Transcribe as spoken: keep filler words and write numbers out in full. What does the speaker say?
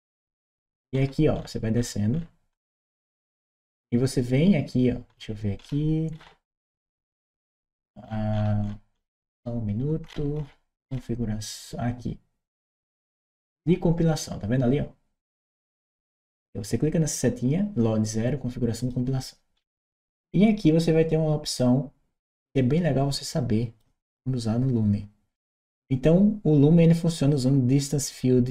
E aqui, ó, você vai descendo. E você vem aqui, ó. Deixa eu ver aqui. Ah, um minuto. Configuração. Aqui. De compilação. Tá vendo ali, ó? Você clica nessa setinha. Load zero. Configuração de compilação. E aqui você vai ter uma opção que é bem legal você saber quando usar no Lumen. Então, o Lumen ele funciona usando Distance Field